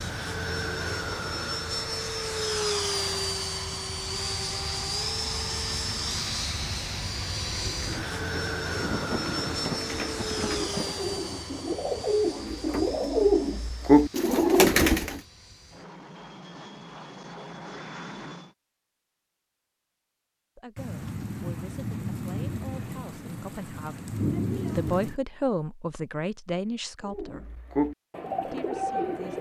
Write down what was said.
Ago, we visited a plain old house in Copenhagen, the boyhood home of the great Danish sculptor.